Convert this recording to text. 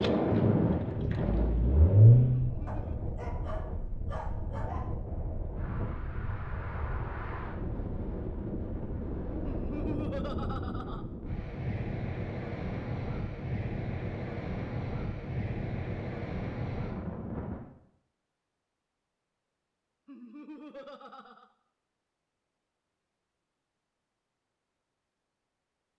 (no speech)